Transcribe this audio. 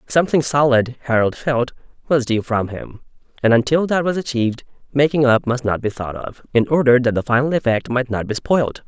Something solid, Harold felt, was due from him, and until that was achieved, making up must not be thought of, in order that the final effect might not be spoiled.